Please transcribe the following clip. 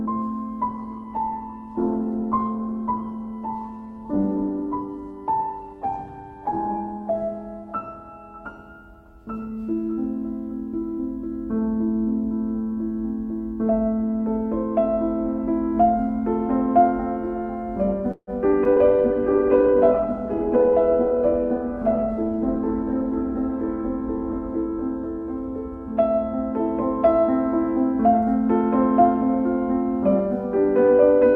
(no speech)